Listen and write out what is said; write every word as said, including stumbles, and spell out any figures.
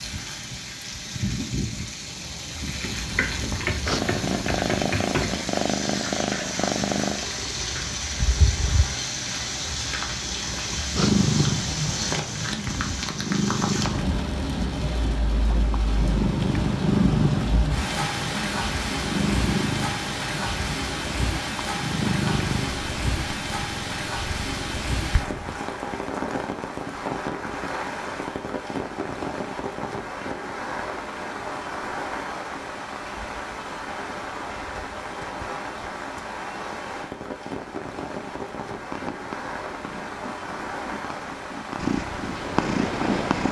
(no speech)